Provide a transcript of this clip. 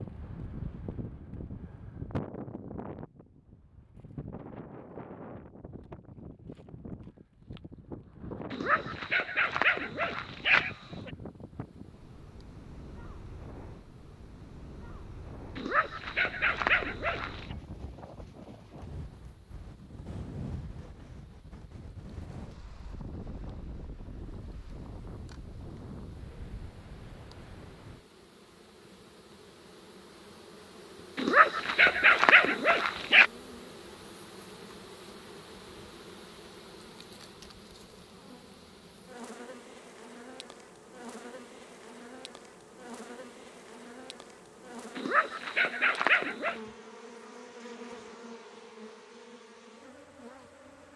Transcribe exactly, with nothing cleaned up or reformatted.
(no speech)